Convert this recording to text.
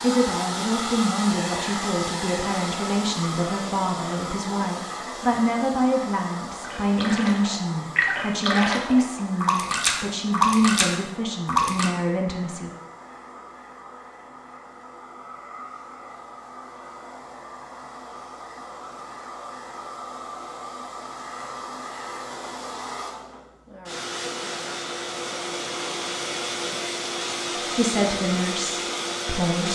Isabel had often wondered what she thought of the apparent relations of her father with his wife, but never by a glance, by an intimation, had she let it be seen that she deemed them deficient in the matter of intimacy. He said to the nurse, "Poor